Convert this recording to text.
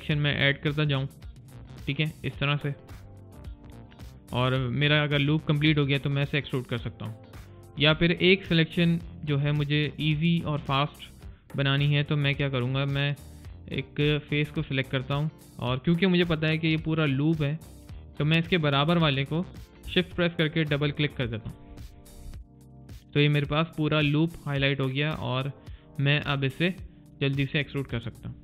में ऐड करता जाऊँ, ठीक है, इस तरह से। और मेरा अगर लूप कंप्लीट हो गया तो मैं इसे एक्सट्रूड कर सकता हूँ। या फिर एक सिलेक्शन जो है मुझे इजी और फास्ट बनानी है तो मैं क्या करूँगा, मैं एक फेस को सिलेक्ट करता हूँ और क्योंकि मुझे पता है कि ये पूरा लूप है तो मैं इसके बराबर वाले को शिफ्ट प्रेस करके डबल क्लिक कर देता हूँ। तो ये मेरे पास पूरा लूप हाईलाइट हो गया और मैं अब इसे जल्दी से एक्सट्रूड कर सकता हूँ।